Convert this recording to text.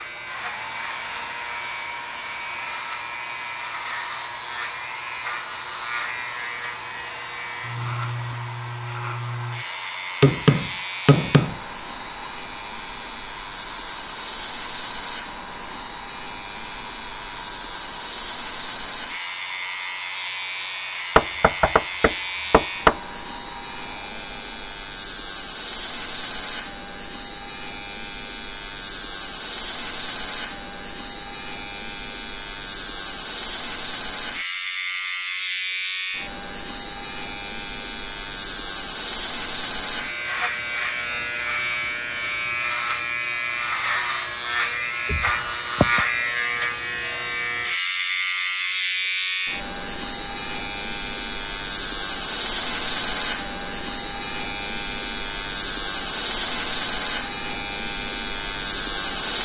(no speech)